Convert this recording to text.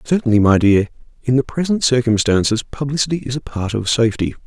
Certainly, my dear, in the present circumstances, publicity is a part of safety.